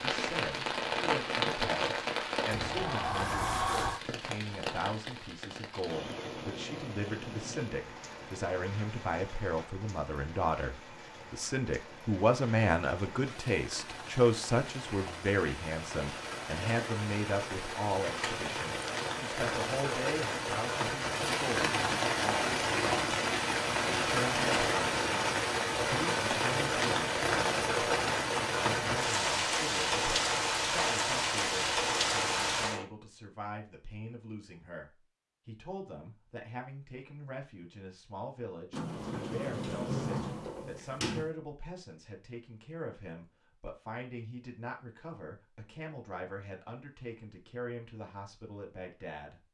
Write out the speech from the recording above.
Instead, he went to the palace, and soon the princess containing 1,000 pieces of gold, which she delivered to the syndic, desiring him to buy apparel for the mother and daughter. The syndic, who was a man of a good taste, chose such as were very handsome, and had them made up with all expedition. He spent the whole day browsing his gold. Unable to survive the pain of losing her. He told them that having taken refuge in a small village, the bear fell sick, that some charitable peasants had taken care of him, but finding he did not recover, a camel driver had undertaken to carry him to the hospital at Baghdad.